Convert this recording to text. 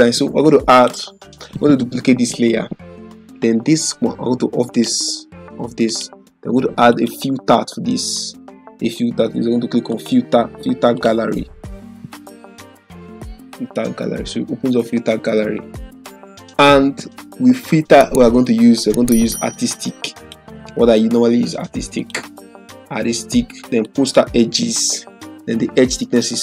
And so we're going to duplicate this layer. Then this one, I'm going to off this. Then we're going to add a filter to this. We're going to click on filter gallery. So it opens up filter gallery. And with filter we're going to use artistic. What I normally use artistic. Then poster edges. Then the edge thickness is